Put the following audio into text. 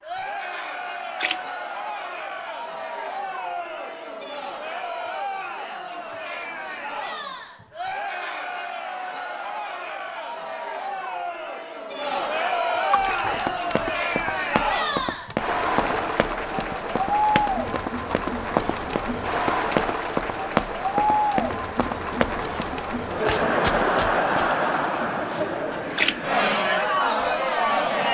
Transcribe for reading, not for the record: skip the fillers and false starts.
(no speech)